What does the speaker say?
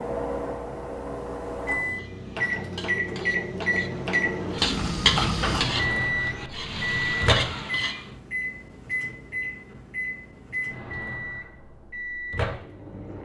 (no speech)